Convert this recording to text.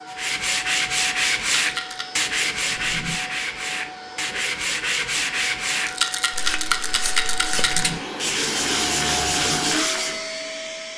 (no speech)